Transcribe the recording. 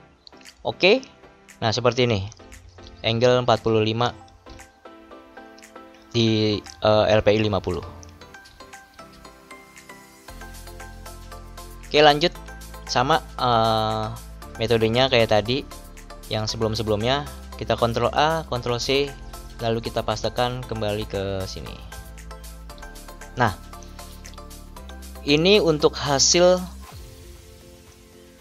Oke. Nah, seperti ini. Angle 45 di LPI 50. Oke, lanjut. Sama metodenya kayak tadi yang sebelum-sebelumnya. Kita Ctrl A, Ctrl C, lalu kita pastekan kembali ke sini. Nah, ini untuk hasil